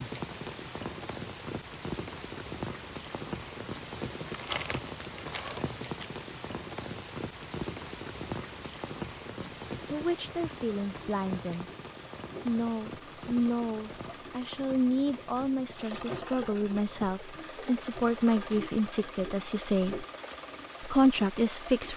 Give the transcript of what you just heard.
To which their feelings blind them. No, no, I shall need all my strength to struggle with myself and support my grief in secret, as you say. The contract is fixed